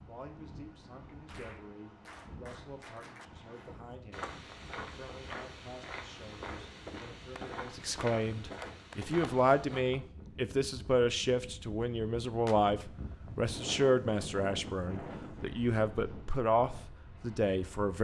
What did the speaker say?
Volume was deep sunk in his reverie. The rustle of partners was heard behind him. Firmly held past his shoulders, and a further voice exclaimed, "If you have lied to me, if this is but a shift to win your miserable life, rest assured, Master Ashburn, that you have but put off the day for a very